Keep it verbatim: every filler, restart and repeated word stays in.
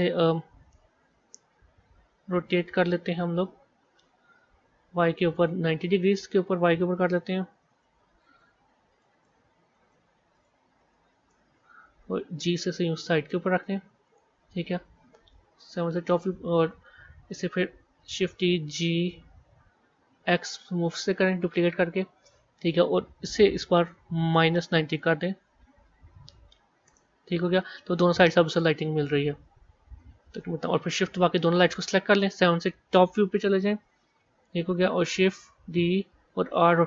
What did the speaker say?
Rotate कर लेते हैं हम लोग वाई के ऊपर, नाइन्टी डिग्रीज के ऊपर वाई के ऊपर कर लेते हैं। और जी से सेम साइड के ऊपर रखते हैं, ठीक है। सेवन से टॉप और इसे फिर शिफ्ट ई जी एक्स मूव से करें डुप्लीकेट करके, ठीक है। और इसे इस बार माइनस नाइन्टी कर दें, ठीक हो गया। तो दोनों साइड से अब उसे लाइटिंग मिल रही है। तो और फिर शिफ्ट बाकी दोनों लाइट्स को सिलेक्ट कर लें, सेवन से टॉप व्यू पे चले जाएं, ठीक हो गया। और शिफ्ट डी और आर